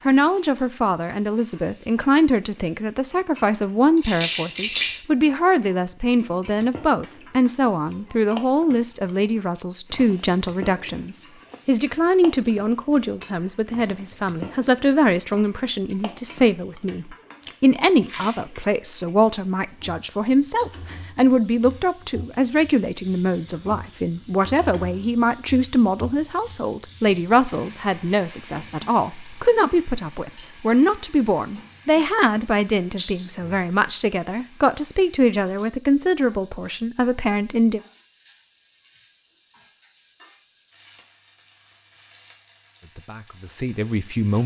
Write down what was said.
Her knowledge of her father and Elizabeth inclined her to think that the sacrifice of one pair of horses would be hardly less painful than of both, and so on, through the whole list of Lady Russell's too gentle reductions. His declining to be on cordial terms with the head of his family has left a very strong impression in his disfavour with me. In any other place Sir Walter might judge for himself, and would be looked up to as regulating the modes of life in whatever way he might choose to model his household. Lady Russell's had no success at all, could not be put up with, were not to be borne. They had, by dint of being so very much together, got to speak to each other with a considerable portion of apparent indifference. At the back of the seat every few moments.